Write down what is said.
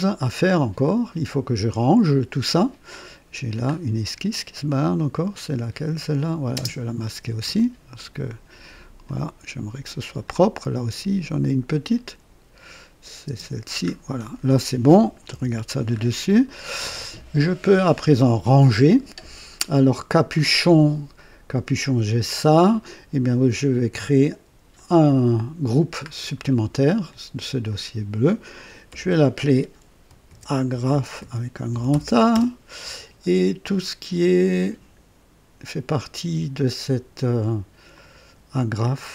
à faire encore. Il faut que je range tout ça. J'ai là une esquisse qui se barre encore. C'est laquelle, celle-là? Voilà, je vais la masquer aussi. Parce que, voilà, j'aimerais que ce soit propre. Là aussi, j'en ai une petite. C'est celle-ci. Voilà, là c'est bon. Je regarde ça de dessus. Je peux à présent ranger. Alors, capuchon, j'ai ça. Eh bien, je vais créer un groupe supplémentaire de ce dossier bleu. Je vais l'appeler agrafe avec un grand A. Et tout ce qui fait partie de cette agrafe